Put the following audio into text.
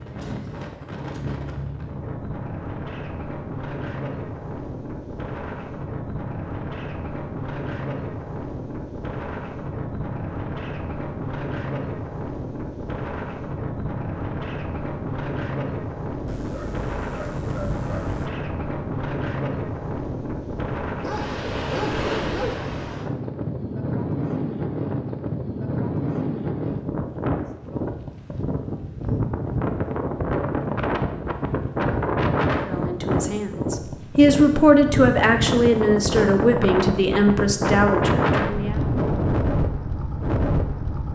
Fell into his hands. He is reported to have actually administered a whipping to the Empress Dowager during the